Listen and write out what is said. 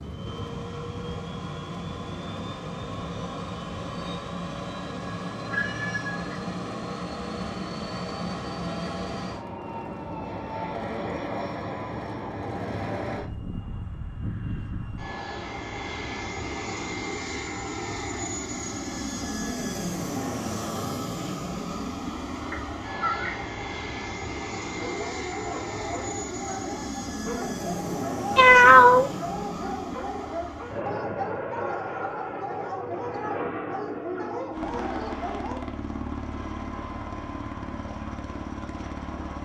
(no speech)